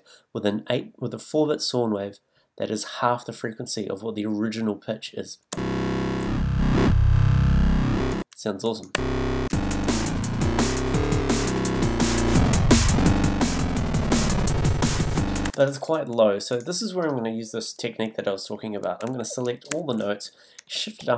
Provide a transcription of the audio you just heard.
with a 4-bit sawn wave that is half the frequency of what the original pitch is. Sounds awesome. But it's quite low, so this is where I'm going to use this technique that I was talking about. I'm going to select all the notes, shift it up